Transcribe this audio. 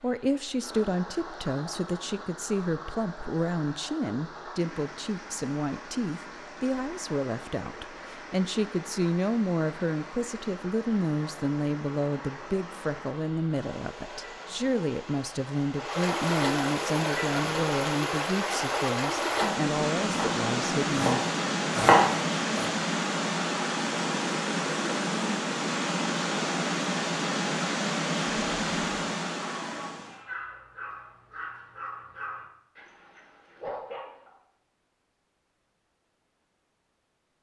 or if she stood on tiptoe so that she could see her plump, round chin, dimpled cheeks, and white teeth, the eyes were left out, and she could see no more of her inquisitive little nose than lay below the big freckle in the middle of it. Surely it must have learned a great many on its underground way among the roots of things, and all else that lies hidden in.